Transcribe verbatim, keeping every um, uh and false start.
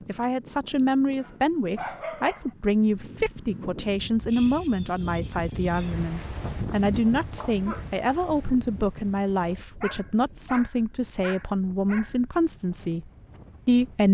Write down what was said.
If I had such a memory as Benwick, I could bring you fifty quotations in a moment on my side the argument, and I do not think I ever opened a book in my life which had not something to say upon woman's inconstancy. Die